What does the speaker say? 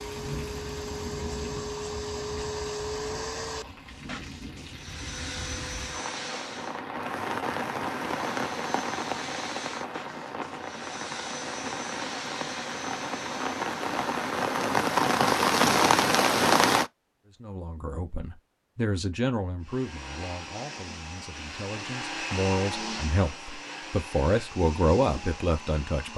No longer open. There is a general improvement along all the lines of intelligence, morals, and health. The forest will grow up if left untouched by